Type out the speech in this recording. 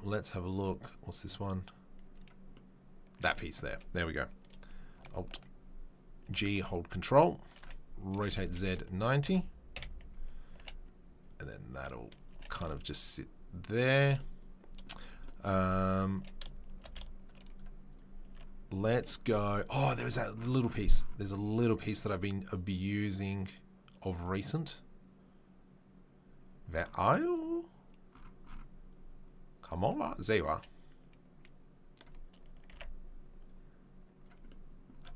let's have a look. What's this one? That piece there. There we go. Alt G, hold control, rotate Z 90, and then that'll kind of just sit there. Let's go. Oh, there was that little piece. There's a little piece that I've been abusing of recent. That aisle. Come on, there you are.